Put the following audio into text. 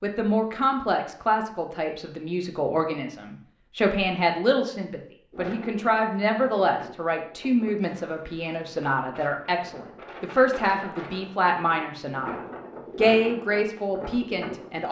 With the more complex classical types of the musical organism, Chopin had little sympathy, but he contrived nevertheless to write 2 movements of a piano sonata that are excellent. The first half of the B-flat minor sonata, gay, graceful, piquant, and